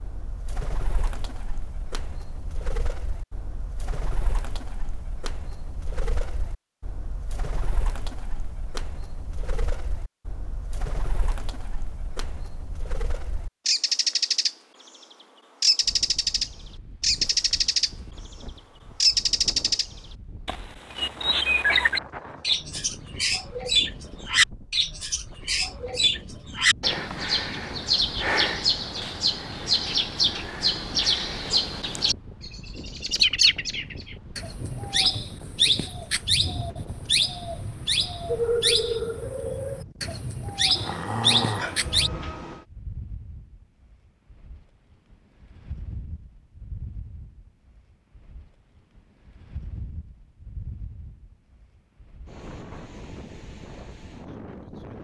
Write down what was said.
(no speech)